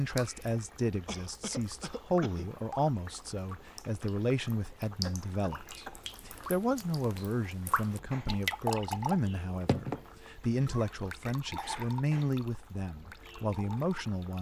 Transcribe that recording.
interest as did exist ceased wholly, or almost so, as the relation with Edmund developed. There was no aversion from the company of girls and women, however. The intellectual friendships were mainly with them, while the emotional ones